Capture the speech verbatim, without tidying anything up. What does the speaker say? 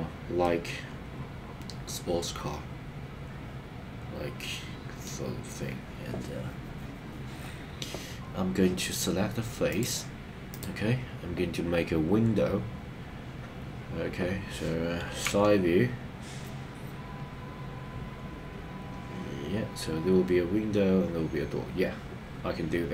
like sports car, like sort of thing, and uh, I'm going to select the face. Okay, I'm going to make a window. Okay, so uh, side view. Yeah, so there will be a window and there will be a door. Yeah, I can do that.